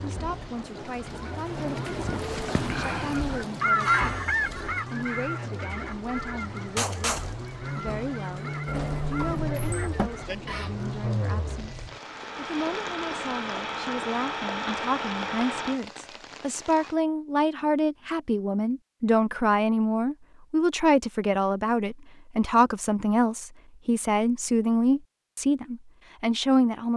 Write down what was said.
He stopped once or twice as he thought he heard a footstep. He shut down the lid and told us. And he raised it again and went on with his riddle. Very well. Do you know whether anyone else entered the room during her absence? At the moment when I saw her, she was laughing and talking in high spirits. A sparkling, light-hearted, happy woman. Don't cry any more. We will try to forget all about it and talk of something else, he said soothingly. See them, and showing that almost